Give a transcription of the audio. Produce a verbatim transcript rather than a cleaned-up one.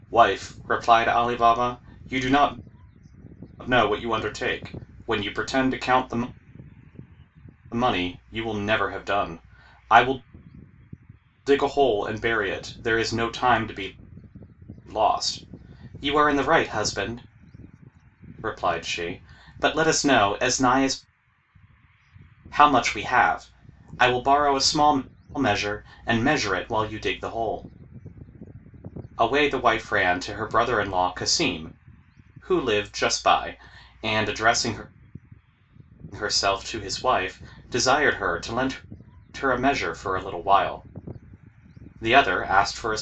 "Wife," replied Ali Baba, "you do not know what you undertake. When you pretend to count the money, you will never have done. I will dig a hole and bury it. There is no time to be lost." "You are in the right, husband," replied she, "but let us know, as nigh as how much we have. I will borrow a small measure, and measure it while you dig the hole." Away the wife ran to her brother-in-law Cassim, who lived just by, and addressing her herself to his wife, desired her to lend her a measure for a little while. The other asked for a